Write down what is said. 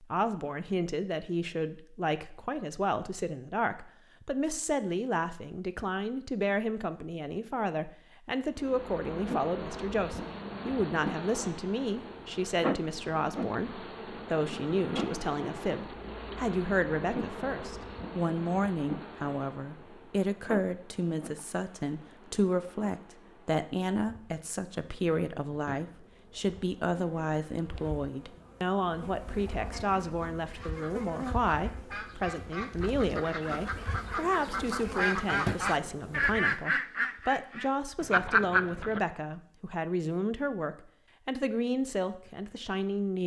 Osborne hinted that he should like quite as well to sit in the dark, but Miss Sedley, laughing, declined to bear him company any farther, and the two accordingly followed Mr. Joseph. "You would not have listened to me," she said to Mr. Osborne, though she knew she was telling a fib, "had you heard Rebecca first." One morning, however, it occurred to Mrs. Sutton to reflect that Anna, at such a period of life, should be otherwise employed. Know on what pretext Osborne left the room, or why. Presently Amelia went away, perhaps to superintend the slicing of the pineapple, but Joss was left alone with Rebecca, who had resumed her work, and the green silk and the shining needle